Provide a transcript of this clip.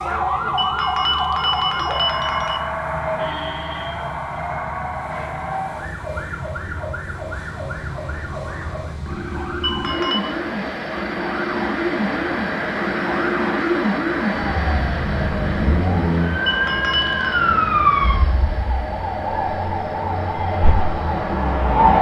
(no speech)